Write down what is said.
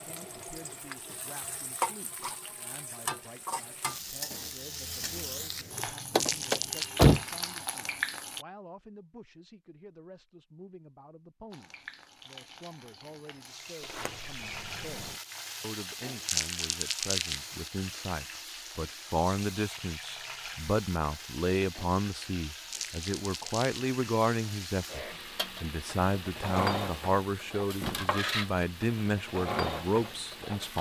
camp appeared to be wrapped in sleep, and by the bright flashing tent said that the boys were sound asleep, while off in the bushes he could hear the restless moving about of the ponies, their slumbers already disturbed by the coming of the storm. No boat of any kind was at present within sight, but far in the distance Budmouth lay upon the sea, as it were quietly regarding his efforts, and beside the town the harbor showed its position by a dim meshwork of ropes and spars.